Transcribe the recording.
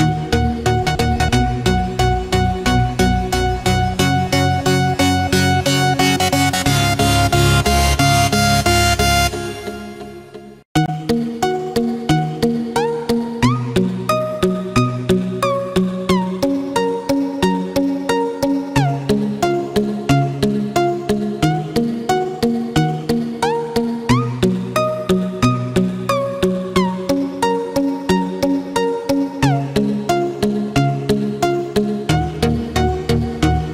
(no speech)